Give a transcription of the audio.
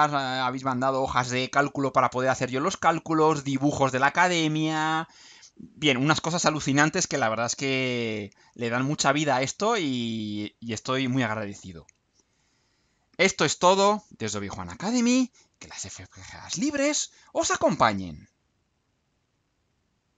habéis mandado hojas de cálculo para poder hacer yo los cálculos, dibujos de la academia... Bien, unas cosas alucinantes que la verdad es que le dan mucha vida a esto y estoy muy agradecido. Esto es todo desde Obi-Wan Academy. Que las FPGAs libres os acompañen.